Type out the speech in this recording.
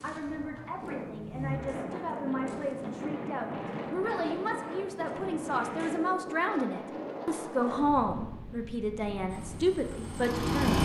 I remembered everything, and I just stood up in my place and shrieked out, "Marilla, you mustn't use that pudding sauce. There was a mouse drowned in it." "Let's go home," repeated Diana, stupidly but determined.